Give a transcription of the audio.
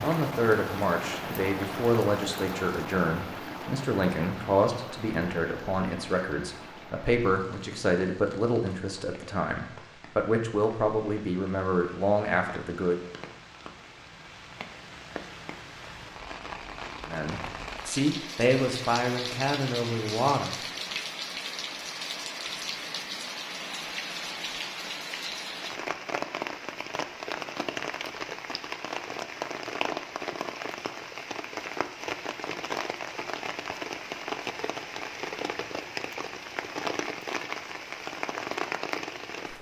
On the 3rd of March, the day before the legislature adjourned, Mr. Lincoln caused to be entered upon its records a paper which excited but little interest at the time, but which will probably be remembered long after the good men. See, they was firing cannon over the water.